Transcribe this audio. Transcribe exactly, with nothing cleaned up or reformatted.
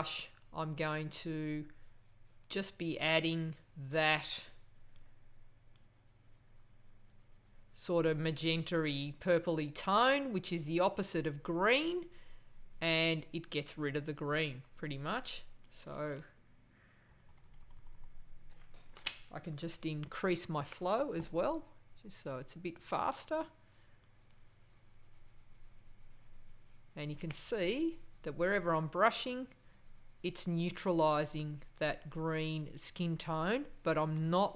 I'm going to just be adding that sort of magenta-y, purpley tone, which is the opposite of green, and it gets rid of the green pretty much. So I can just increase my flow as well, just so it's a bit faster. And you can see that wherever I'm brushing, it's neutralizing that green skin tone, but I'm not